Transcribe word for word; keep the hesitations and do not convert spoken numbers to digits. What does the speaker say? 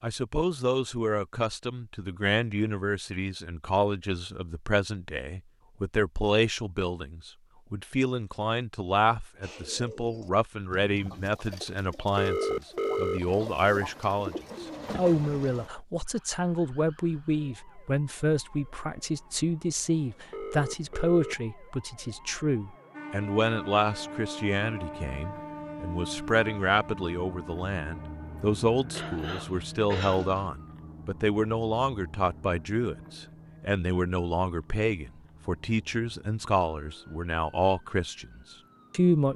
I suppose those who are accustomed to the grand universities and colleges of the present day, with their palatial buildings, would feel inclined to laugh at the simple, rough-and-ready methods and appliances of the old Irish colleges. Oh, Marilla, what a tangled web we weave when first we practice to deceive. That is poetry, but it is true. And when at last Christianity came, and was spreading rapidly over the land, those old schools were still held on, but they were no longer taught by Druids, and they were no longer pagan, for teachers and scholars were now all Christians. Too much